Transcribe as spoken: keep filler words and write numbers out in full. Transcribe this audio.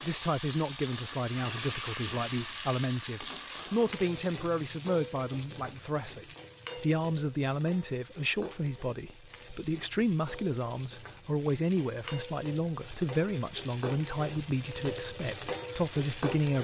This type is not given to sliding out of difficulties like the Alimentive, nor to being temporarily submerged by them like the Thoracic. The arms of the Alimentive are short for his body, but the extreme muscular's arms are always anywhere from slightly longer to very much longer than his height would lead you to expect. Top as if beginning a